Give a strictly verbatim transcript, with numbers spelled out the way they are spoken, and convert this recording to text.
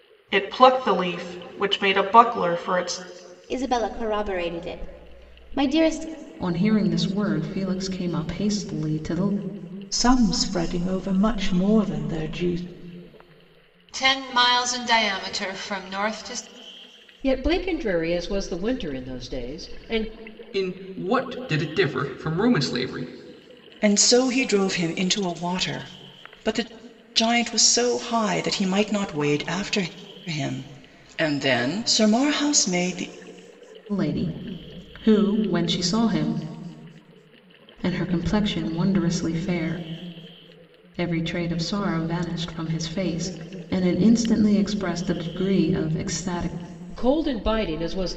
It plucked the leaf, which made a buckler for its... Isabella corroborated it. My dearest... On hearing this word, Felix came up hastily to the... Some spreading over much more than their due. Ten miles in diameter from north to... Yet bleak and dreary as was the winter in those days, and... In what did it differ from Roman slavery? And so he drove him into a water, but the giant was so high that he might not wade after him. And then Sir Marhaus made the lady, who, when she saw him, and her complexion wondrously fair, every trait of sorrow vanished from his face, and it instantly expressed a degree of ecstatic... Cold and biting as was